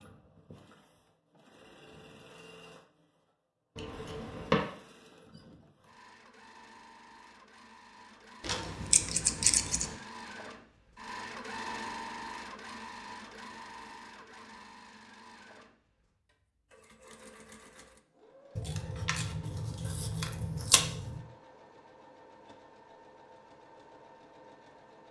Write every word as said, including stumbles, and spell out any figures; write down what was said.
(no speech)